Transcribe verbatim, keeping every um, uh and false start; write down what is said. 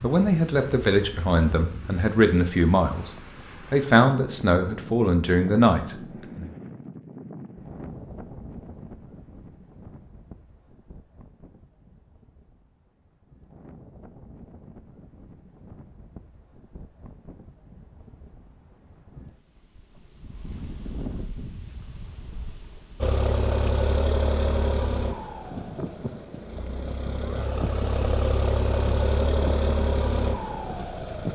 But when they had left the village behind them and had ridden a few miles, they found that snow had fallen during the night.